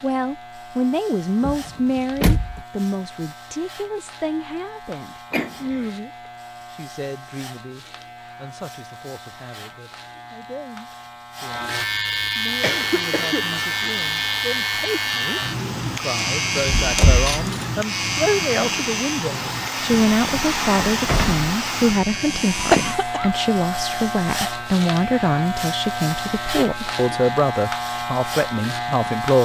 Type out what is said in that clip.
Well, when they was most merry, the most ridiculous thing happened. Music, she said dreamily, and such is the force of habit that I don't. Know anything about music room. Then take me, she cried, throwing back her arms, and throw me out of the window. She went out with her father, the king, who had a hunting party, and she lost her way, and wandered on until she came to the pool. Towards her brother, half threatening, half imploring.